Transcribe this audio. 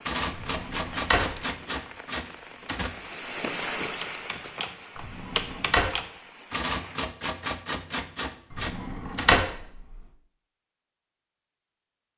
(no speech)